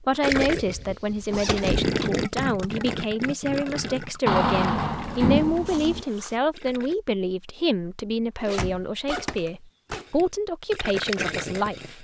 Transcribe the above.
but I noticed that when his imagination cooled down, he became Miserrimus Dexter again. He no more believed himself than we believed him to be Napoleon or Shakespeare. Important occupations of his life.